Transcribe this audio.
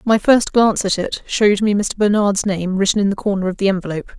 My first glance at it showed me Mr. Bernard's name written in the corner of the envelope.